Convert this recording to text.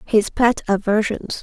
his pet aversions.